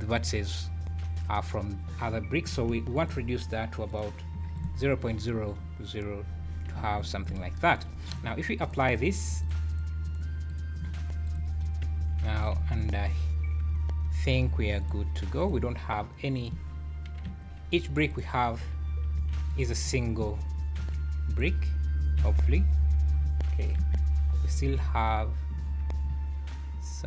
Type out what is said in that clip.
vertices are from other bricks, so we want to reduce that to about 0.00 to have something like that. Now if we apply this now, and I think we are good to go. We don't have any, each brick we have is a single brick, hopefully. Okay, we still have